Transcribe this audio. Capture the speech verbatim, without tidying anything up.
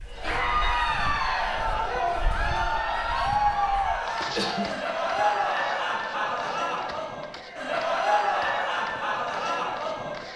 (no speech)